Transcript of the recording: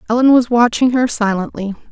Ellen was watching her silently,